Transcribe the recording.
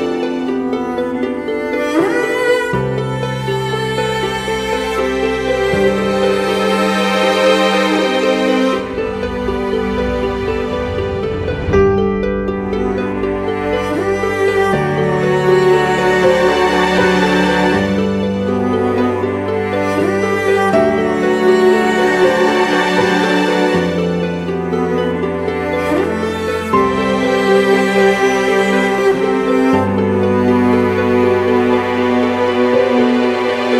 (no speech)